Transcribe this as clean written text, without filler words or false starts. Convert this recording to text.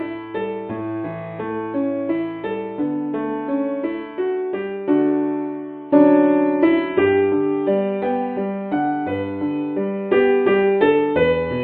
(no speech)